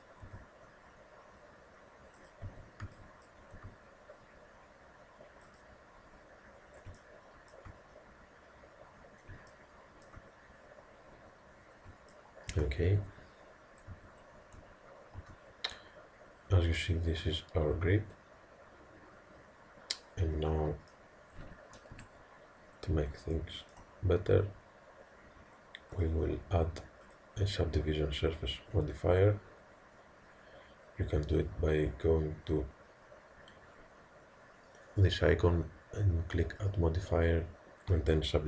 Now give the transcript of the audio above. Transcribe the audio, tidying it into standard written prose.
Okay, as you see, this is our grip, and now to make things better, we will add a subdivision surface modifier. You can do it by going to this icon and click add modifier and then subdivision.